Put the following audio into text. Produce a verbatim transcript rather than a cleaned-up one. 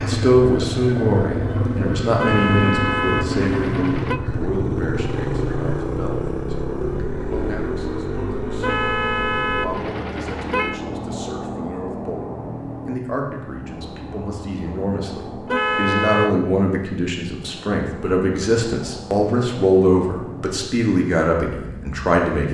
The stove was soon roaring, and it was not many minutes before the savory odor boiled bear steaks and half a elephant. Adams was boiling the soup, while one of his expedition was to surf for the North Pole. In the Arctic regions, people must eat enormously. It is not only one of the conditions of strength, but of existence. Walrus rolled over, but speedily got up again and tried to make